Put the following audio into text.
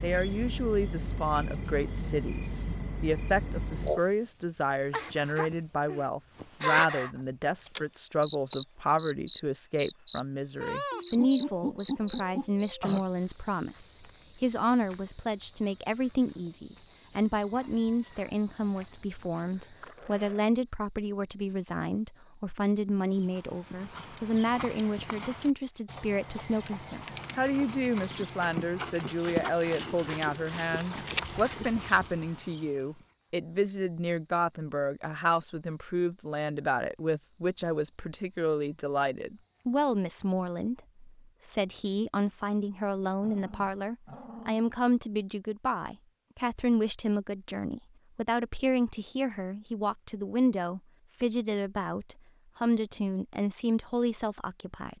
They are usually the spawn of great cities, the effect of the spurious desires generated by wealth, rather than the desperate struggles of poverty to escape from misery. The needful was comprised in Mr. Morland's promise. His honor was pledged to make everything easy, and by what means their income was to be formed, whether landed property were to be resigned, or funded money made over, was a matter in which her disinterested spirit took no concern. "How do you do, Mr. Flanders?" said Julia Eliot, holding out her hand. "What's been happening to you?" It visited near Gothenburg a house with improved land about it, with which I was particularly delighted. "Well, Miss Morland," said he, on finding her alone in the parlour, "I am come to bid you good-bye." Catherine wished him a good journey. Without appearing to hear her, he walked to the window, fidgeted about, hummed a tune, and seemed wholly self-occupied.